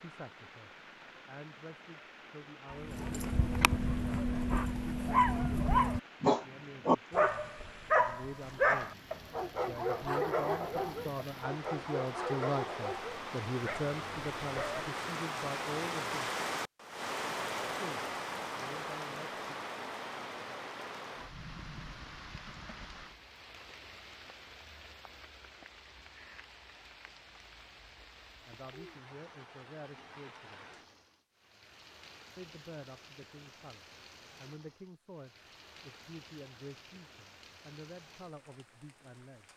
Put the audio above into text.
sacrifice and rested till the hour of father and his lords till nightfall, when he returned to the palace preceded by all the guests. And our meeting here is the rarest coincidence. Played the bird up to the king's palace, and when the king saw it, its beauty and grace pleased him, and the red colour of its beak and legs,